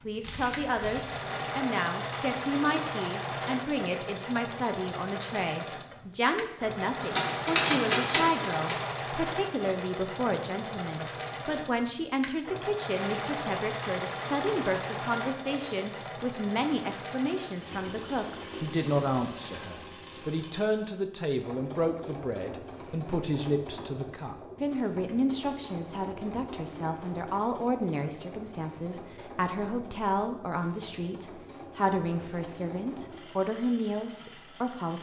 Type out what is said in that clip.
Please tell the others. And now, get me my tea and bring it into my study on a tray. Janet said nothing, for she was a shy girl, particularly before a gentleman. But when she entered the kitchen, Mr. Tebrick heard a sudden burst of conversation with many exclamations from the cook. He did not answer her, but he turned to the table and broke the bread and put his lips to the cup. In her written instructions how to conduct herself under all ordinary circumstances, at her hotel or on the street, how to ring for a servant, order her meals, or call